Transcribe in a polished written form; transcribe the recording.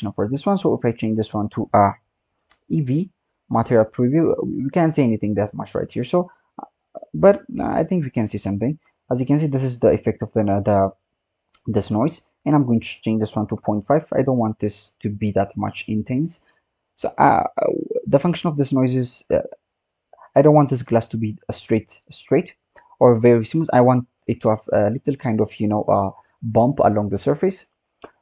now for this one. So if I change this one to EV material preview, we can't say anything that much right here. So but I think we can see something. As you can see, this is the effect of this noise, and I'm going to change this one to 0.5. I don't want this to be that much intense. So the function of this noise is I don't want this glass to be straight or very smooth. I want it to have a little kind of, you know, bump along the surface.